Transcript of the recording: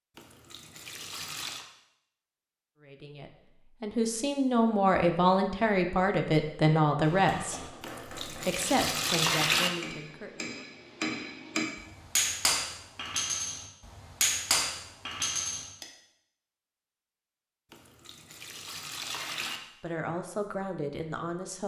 And who seemed no more a voluntary part of it than all the rest, except when Jack Remington curtained. But are also grounded in the honest hope